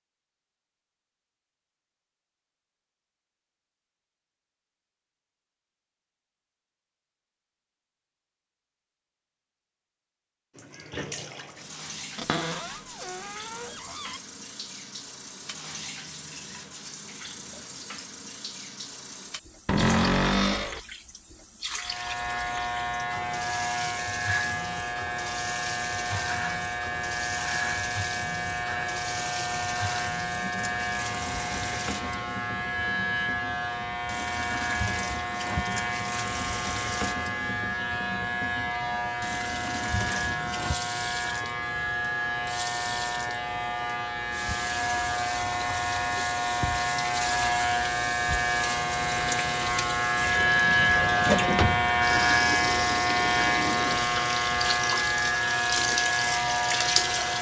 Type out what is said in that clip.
(no speech)